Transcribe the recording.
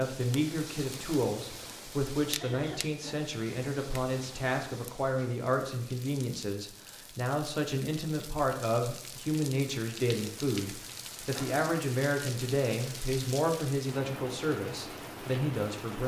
The meager kit of tools with which the 19th century entered upon its task of acquiring the arts and conveniences, now such an intimate part of human nature's daily food, that the average American today pays more for his electrical service than he does for bread.